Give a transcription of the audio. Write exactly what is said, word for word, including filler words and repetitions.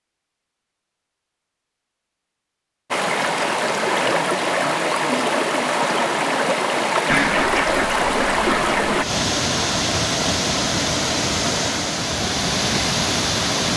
(no speech)